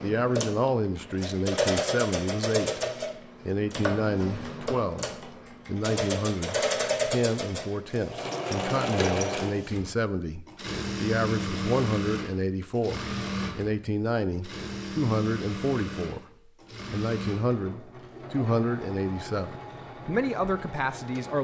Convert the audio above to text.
The average in all industries in 1870 was 8, in 1890, 12, in 1900, 10 4/10. In cotton mills in 1870, the average was 184, in 1890, 244, in 1900, 287. Many other capacities are